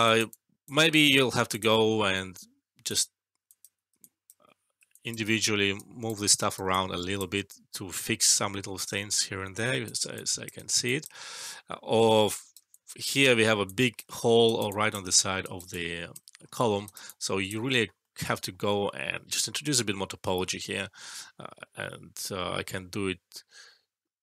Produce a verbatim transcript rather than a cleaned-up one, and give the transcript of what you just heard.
Uh, maybe you'll have to go and just individually move this stuff around a little bit to fix some little things here and there, as, as I can see it. Uh, or here we have a big hole right on the side of the column, so you really have to go and just introduce a bit more topology here, uh, and uh, I can do it